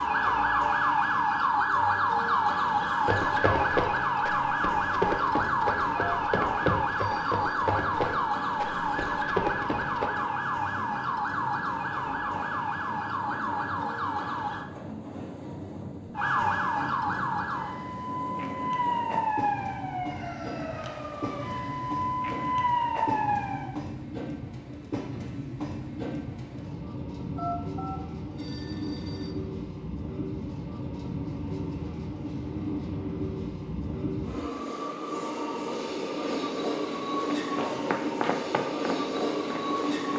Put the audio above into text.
(no speech)